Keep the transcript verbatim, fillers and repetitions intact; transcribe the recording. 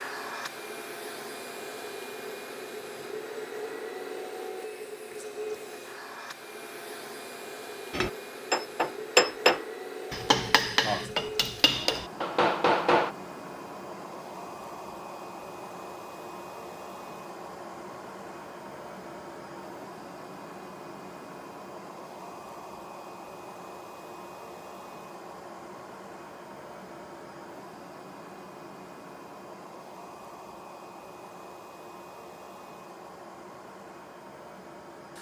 (no speech)